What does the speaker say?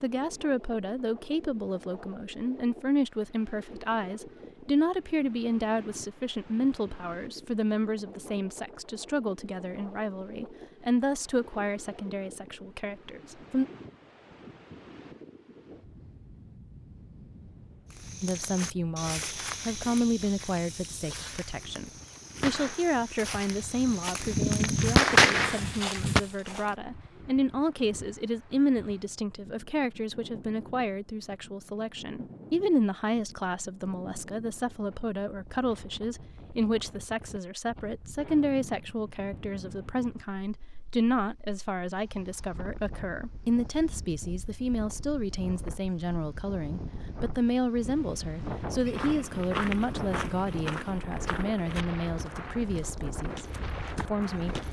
The Gasteropoda, though capable of locomotion and furnished with imperfect eyes, do not appear to be endowed with sufficient mental powers for the members of the same sex to struggle together in rivalry, and thus to acquire secondary sexual characters. And of some few moths have commonly been acquired for the sake of protection. We shall hereafter find the same law prevailing throughout the great subkingdom of the vertebrata, and in all cases it is eminently distinctive of characters which have been acquired through sexual selection. Even in the highest class of the mollusca, the cephalopoda or cuttlefishes, in which the sexes are separate, secondary sexual characters of the present kind do not, as far as I can discover, occur. In the 10th species, the female still retains the same general coloring, but the male resembles her, so that he is colored in a much less gaudy and contrasted manner than the males of the previous species. Forms meet,